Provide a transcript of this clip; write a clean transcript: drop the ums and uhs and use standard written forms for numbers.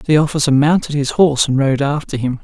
The officer mounted his horse and rode after him.